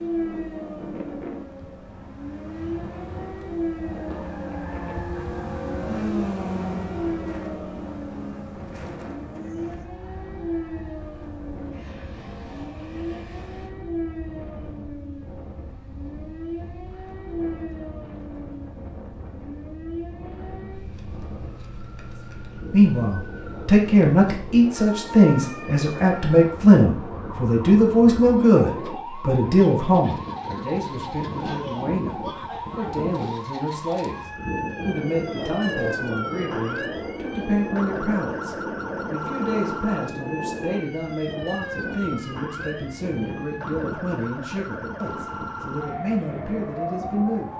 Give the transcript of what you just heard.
Meanwhile, take care not to eat such things as are apt to make phlegm, for they do the voice no good, but a deal of harm. Her days were spent with her duenna, her damsels, and her slaves, who, to make the time pass more agreeably, took to pampering her palates. A few days passed in which they did not make lots of things in which they consumed a great deal of honey and sugar, so that it may not appear that it has been moved.